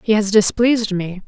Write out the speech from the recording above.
He has displeased me.